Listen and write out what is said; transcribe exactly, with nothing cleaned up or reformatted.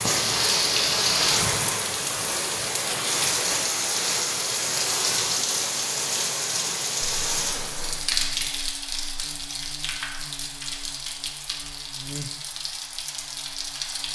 Mm-hmm.